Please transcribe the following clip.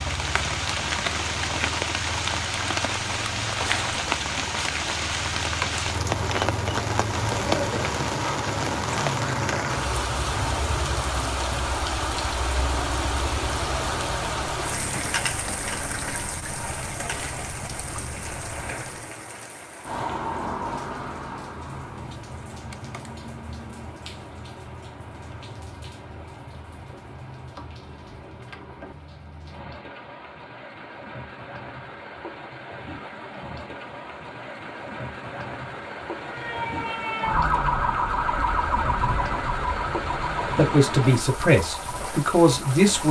That was to be suppressed because this